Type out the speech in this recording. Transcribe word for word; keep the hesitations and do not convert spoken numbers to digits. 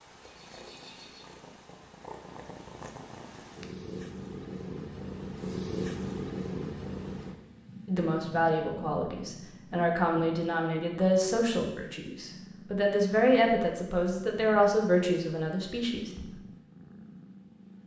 The most valuable qualities, and are commonly denominated the social virtues. But then this very epithet supposes that they are also virtues of another species.